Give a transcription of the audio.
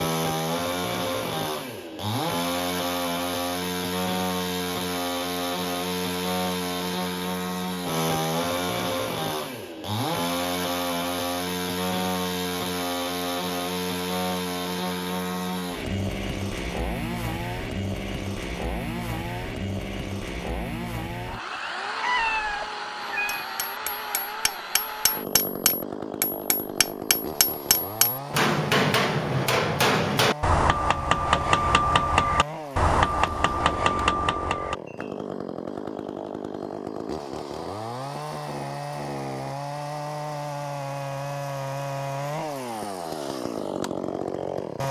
(no speech)